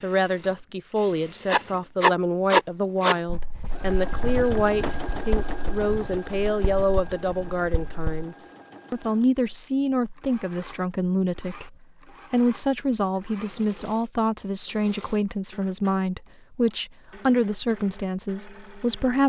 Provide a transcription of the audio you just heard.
The rather dusky foliage sets off the lemon white of the wild, and the clear white, pink, rose, and pale yellow of the double garden kinds. I'll neither see nor think of this drunken lunatic." And with such resolve he dismissed all thoughts of his strange acquaintance from his mind, which, under the circumstances, was perhaps